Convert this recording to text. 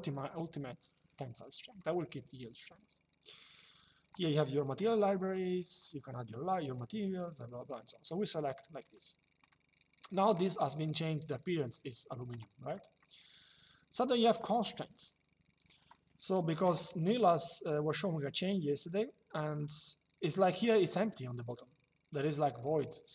ultimate tensile strength. That will keep yield strength. Here you have your material libraries, you can add your materials, and blah blah and so on. So we select like this. Now this has been changed, the appearance is aluminum, right? So then you have constraints. So because Nilas was showing a change yesterday, and it's like here it's empty on the bottom. There is like void.